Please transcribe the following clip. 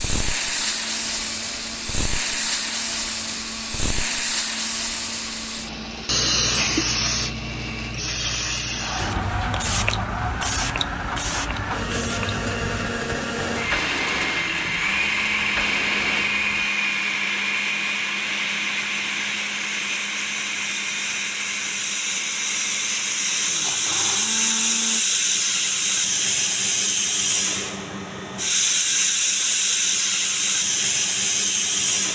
(no speech)